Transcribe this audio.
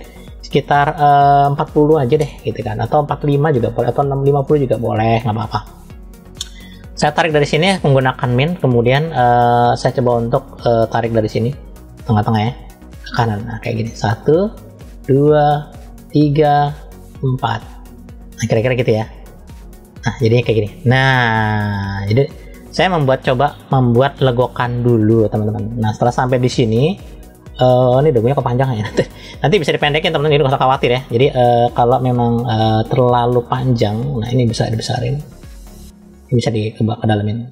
sekitar 40 aja deh gitu kan, atau 45 juga boleh, atau 50 juga boleh, nggak apa-apa. Saya tarik dari sini menggunakan min, kemudian saya coba untuk tarik dari sini tengah-tengah ya, ke kanan. Nah kayak gini, 1, 2, 3, 4. Nah kira-kira gitu ya. Nah jadinya kayak gini. Nah jadi saya coba membuat legokan dulu teman-teman. Nah setelah sampai di sini, ini dagunya kepanjangan ya, nanti bisa dipendekin teman-teman, jadi nggak usah khawatir ya. Jadi kalau memang terlalu panjang, nah ini bisa dibesarin, ini bisa dikebak ke dalamin.